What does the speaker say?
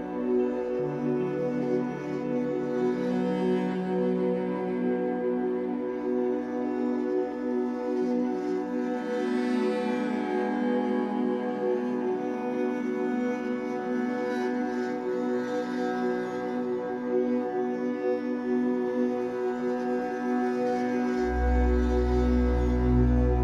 (no speech)